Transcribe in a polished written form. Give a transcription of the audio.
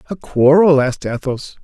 A quarrel? Asked Athos.